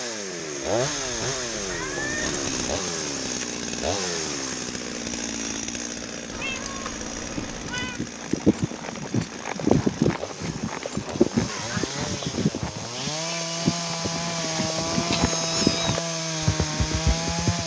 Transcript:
(no speech)